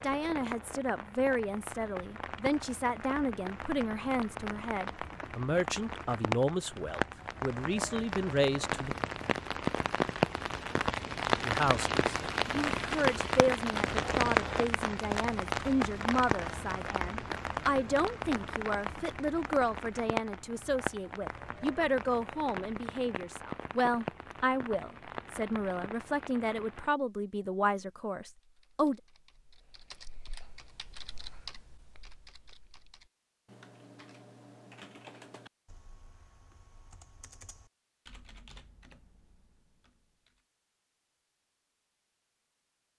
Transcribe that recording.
Diana had stood up very unsteadily. Then she sat down again, putting her hands to her head. A merchant of enormous wealth who had recently been raised to the houseless. My courage fails me at the thought of facing Diana's injured mother, sighed Anne. I don't think you are a fit little girl for Diana to associate with. You better go home and behave yourself. Well, I will, said Marilla, reflecting that it would probably be the wiser course. Oh.